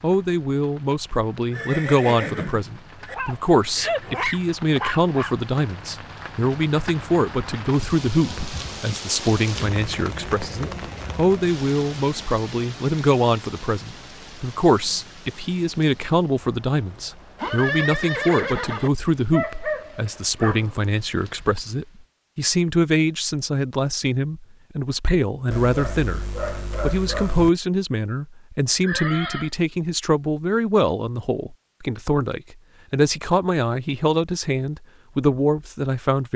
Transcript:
Oh, they will, most probably, let him go on for the present. But of course, if he is made accountable for the diamonds, there will be nothing for it but to go through the hoop, as the sporting financier expresses it. Oh, they will, most probably, let him go on for the present. But of course, if he is made accountable for the diamonds, there will be nothing for it but to go through the hoop, as the sporting financier expresses it. He seemed to have aged since I had last seen him, and was pale and rather thinner, but he was composed in his manner, and seemed to me to be taking his trouble very well on the whole, looking to Thorndyke, and as he caught my eye he held out his hand with a warmth that I found